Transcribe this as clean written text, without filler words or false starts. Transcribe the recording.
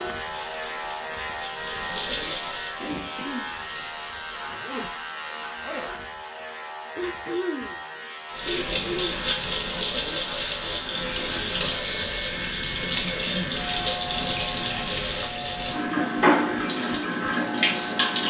(no speech)